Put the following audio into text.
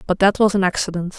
But that was an accident.